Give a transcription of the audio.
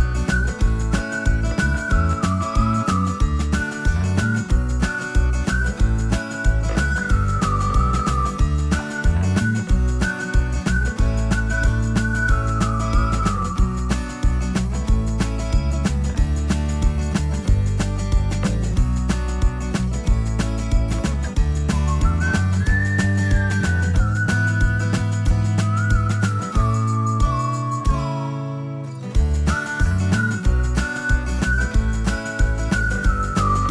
(no speech)